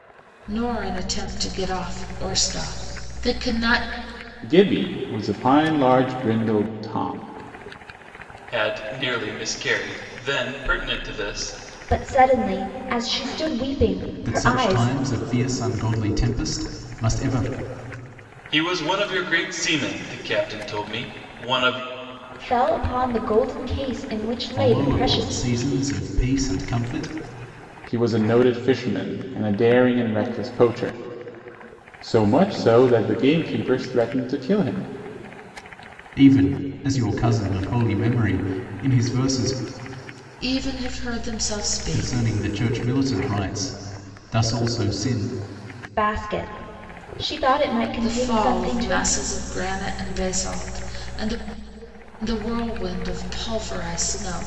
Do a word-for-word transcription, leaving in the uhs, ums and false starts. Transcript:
nor an attempt to get off or stop. They could not. Gibby was a fine, large-brindled tom. Had nearly miscarried. Then, pertinent to this. But suddenly, as she stood weeping, in her such eyes... times a fierce, ungodly tempest must ever... He was one of your great seamen, the captain told me. One of... fell upon the golden case in which lay the precious... seasons of peace and comfort. He was a noted fisherman and a daring and reckless poacher. So much so that the gamekeepers threatened to kill him. Even as your cousin of holy memory, in his verses... even have heard themselves speak. Concerning the church militant rites, thus also sin. Basket. She thought it might contain the fall something of to masses of granite and basalt, and the, the whirlwind of pulverized snow.